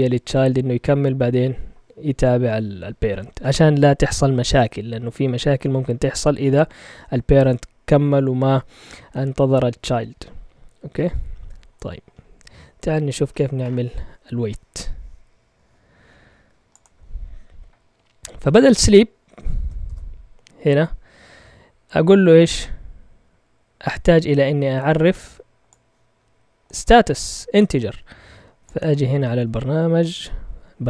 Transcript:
للتشايلد انه يكمل بعدين يتابع البيرنت، عشان لا تحصل مشاكل، لانه في مشاكل ممكن تحصل اذا البيرنت كمل وما انتظر التشايلد. اوكي طيب تعال نشوف كيف نعمل الويت. فبدل سليب هنا اقول له ايش؟ احتاج الى اني اعرف ستاتس انتجر، فاجي هنا على البرنامج